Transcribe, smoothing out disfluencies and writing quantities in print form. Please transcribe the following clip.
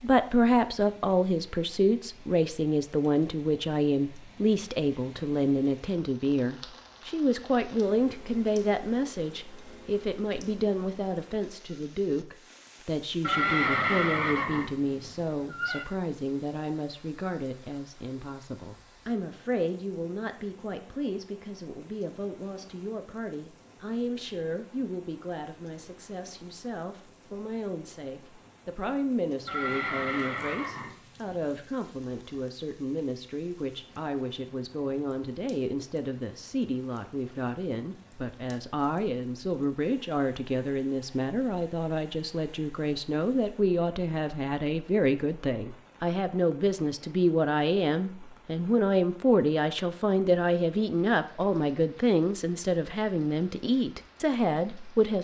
But perhaps of all his pursuits, racing is the one to which I am least able to lend an attentive ear." She was quite willing to convey that message, if it might be done without offence to the Duke. That you should do the former would be to me so surprising that I must regard it as impossible. "I'm afraid you will not be quite pleased because it will be a vote lost to your party. I am sure you will be glad of my success yourself, for my own sake." "The Prime Minister we call him, your Grace, out of compliment to a certain Ministry which I wish it was going on to day instead of the seedy lot we've got in. But as I and Silverbridge are together in this matter, I thought I'd just let your Grace know that we ought to have had a very good thing. I have no business to be what I am, and when I am 40 I shall find that I have eaten up all my good things instead of having them to eat. The head would have